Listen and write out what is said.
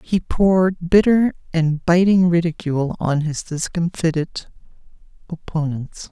He poured bitter and biting ridicule on his discomfited opponents.